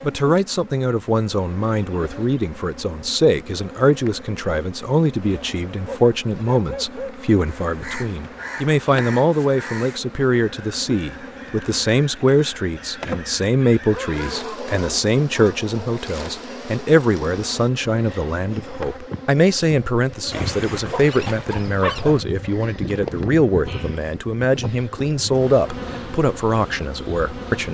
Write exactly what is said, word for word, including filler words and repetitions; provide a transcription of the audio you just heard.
But to write something out of one's own mind worth reading for its own sake is an arduous contrivance only to be achieved in fortunate moments, few and far between. You may find them all the way from Lake Superior to the sea, with the same square streets, and the same maple trees, and the same churches and hotels, and everywhere the sunshine of the land of hope. I may say in parentheses that it was a favorite method in Mariposa if you wanted to get at the real worth of a man to imagine him clean sold up, put up for auction as it were.